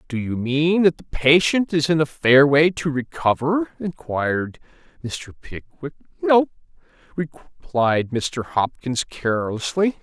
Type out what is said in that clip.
"Do you mean that the patient is in a fair way to recover?" inquired Mr. Pickwick. "No," replied Mr. Hopkins carelessly.